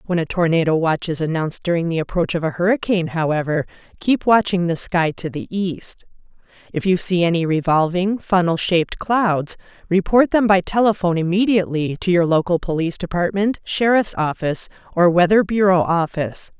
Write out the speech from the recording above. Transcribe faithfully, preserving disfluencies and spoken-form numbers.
When a tornado watch is announced during the approach of a hurricane, however, keep watching the sky to the east. If you see any revolving, funnel-shaped clouds, report them by telephone immediately to your local police department, sheriff's office, or Weather Bureau office.